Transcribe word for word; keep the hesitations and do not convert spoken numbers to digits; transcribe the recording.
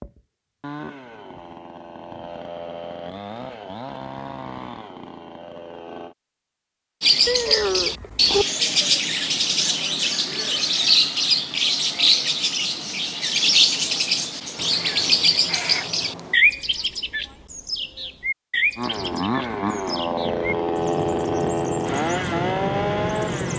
(no speech)